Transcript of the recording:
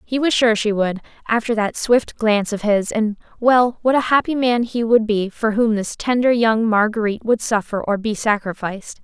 He was sure she would, after that swift glance of his, and, well, what a happy man he would be for whom this tender young Marguerite would suffer or be sacrificed.